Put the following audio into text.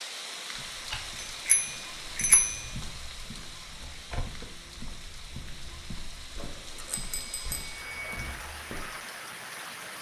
(no speech)